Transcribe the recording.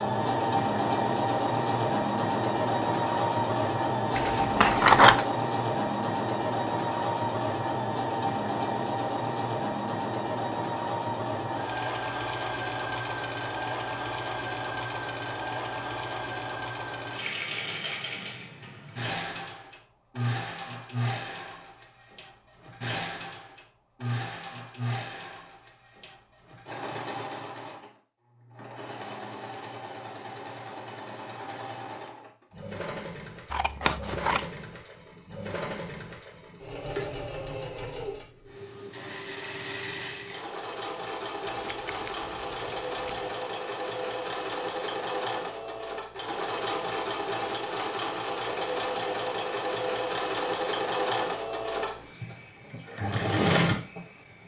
(no speech)